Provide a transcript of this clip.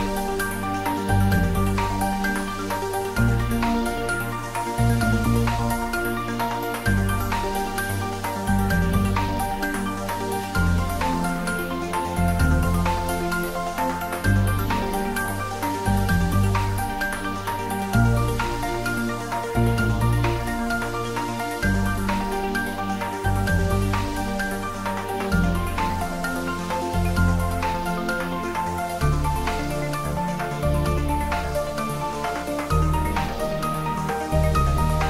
(no speech)